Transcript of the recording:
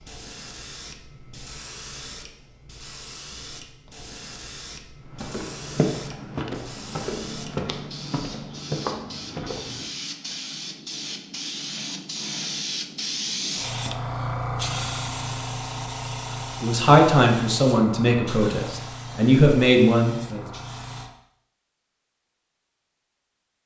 It was high time for someone to make a protest, and you have made one.